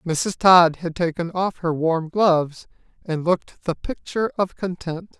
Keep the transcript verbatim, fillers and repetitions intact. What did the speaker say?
Missus Todd had taken off her warm gloves and looked the picture of content.